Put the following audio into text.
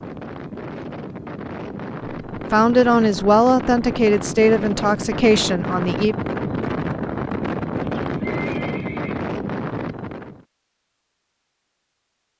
Founded on his well-authenticated state of intoxication on the